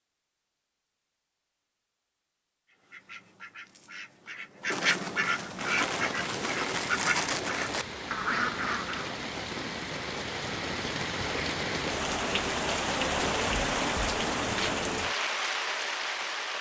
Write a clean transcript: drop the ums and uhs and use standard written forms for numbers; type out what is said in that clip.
(no speech)